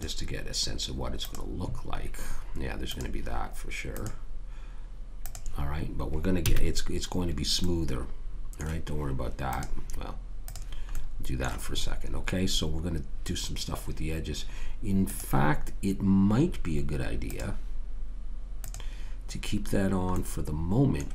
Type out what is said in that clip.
just to get a sense of what it's going to look like. Yeah, there's going to be that for sure. All right, but we're going to get, it's going to be smoother. All right, don't worry about that. Well, do that for a second. Okay, so we're going to do some stuff with the edges. In fact, it might be a good idea to keep that on for the moment